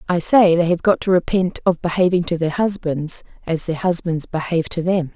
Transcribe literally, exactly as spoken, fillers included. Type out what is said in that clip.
I say they have got to repent of behaving to their husbands as their husbands behave to them.